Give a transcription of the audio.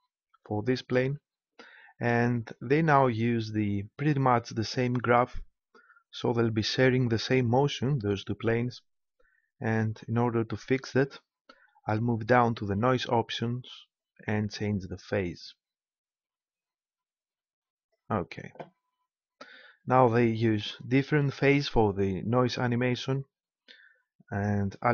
for this plane, and they now use pretty much the same graph, so they'll be sharing the same motion, those two planes. And in order to fix that, I'll move down to the noise options and change the phase. Okay. Now they use different phase for the noise animation, and